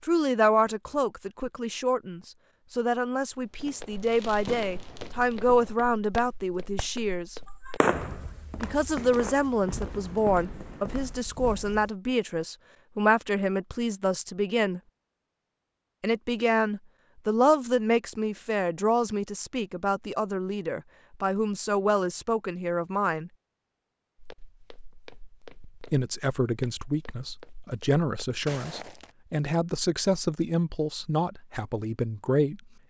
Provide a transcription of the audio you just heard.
Truly thou art a cloak that quickly shortens, so that unless we piece thee day by day, Time goeth round about thee with his shears." Because of the resemblance that was born of his discourse and that of Beatrice, whom after him it pleased thus to begin. And it began: "The love that makes me fair draws me to speak about the other leader, by whom so well is spoken here of mine." In its effort against weakness, a generous assurance, and had the success of the impulse not happily been great,